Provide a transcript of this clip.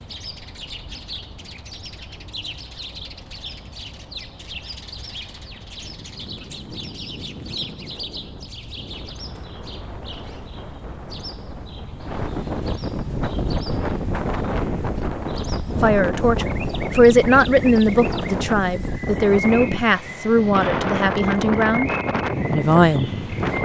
Fire or torture, for is it not written in the book of the tribe that there is no path through water to the happy hunting ground? And of iron.